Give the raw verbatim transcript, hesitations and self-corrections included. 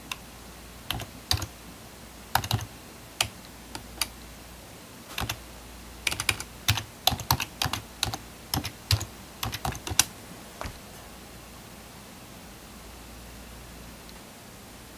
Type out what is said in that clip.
(no speech)